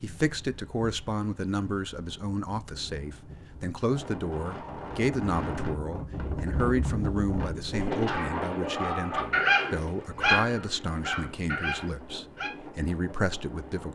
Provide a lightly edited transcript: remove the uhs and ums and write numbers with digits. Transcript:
He fixed it to correspond with the numbers of his own office safe, then closed the door, gave the knob a twirl, and hurried from the room by the same opening by which he had entered, though a cry of astonishment came to his lips, and he repressed it with difficulty.